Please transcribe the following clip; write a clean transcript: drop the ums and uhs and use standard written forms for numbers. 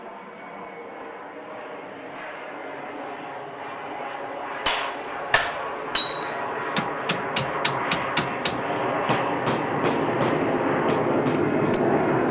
(no speech)